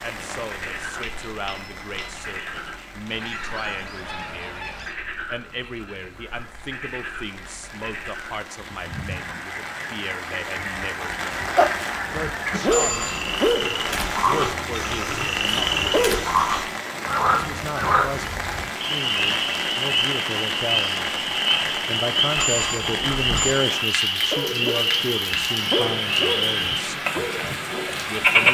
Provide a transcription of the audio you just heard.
And so they swept around the great circle, many triangles in area, and everywhere the unthinkable things smote the hearts of my men with a fear they had never known. But work for his was not pleasant, more beautiful locality. And by contrast with it, even the garishness of the cheap New York theater seemed fine and glorious.